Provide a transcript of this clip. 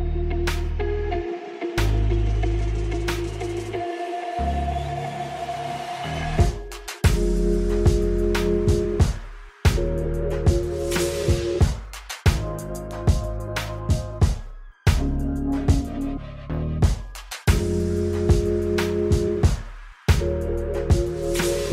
(no speech)